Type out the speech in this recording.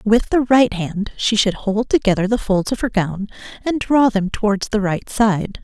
With the right hand, she should hold together the folds of her gown and draw them towards the right side.